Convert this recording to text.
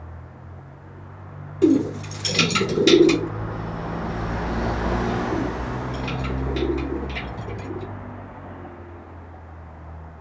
(no speech)